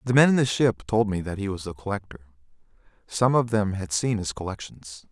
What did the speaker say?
The men in the ship told me that he was a collector. Some of them had seen his collections.